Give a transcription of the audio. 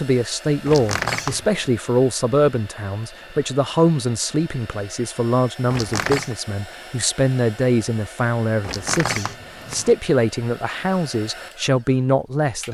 to be a state law, especially for all suburban towns, which are the homes and sleeping places for large numbers of businessmen who spend their days in the foul air of the city, stipulating that the houses shall be not less than